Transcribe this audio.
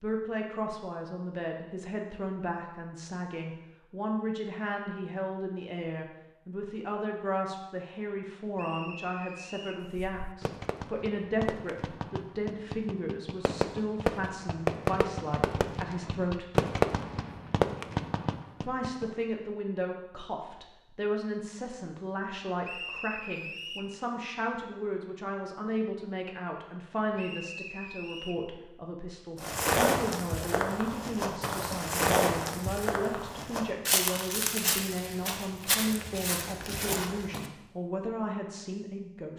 Burke lay crosswise on the bed, his head thrown back and sagging. One rigid hand he held in the air, and with the other grasped the hairy forearm which I had severed with the axe, for in a death grip the dead fingers were still fastened vice-like at his throat. Twice the thing at the window coughed. There was an incessant lash-like cracking, when some shouted words which I was unable to make out, and finally the staccato report of a pistol. However, immediately lost to sight, and I was left to conjecture whether this had been a not uncommon form of optical illusion, or whether I had seen a ghost.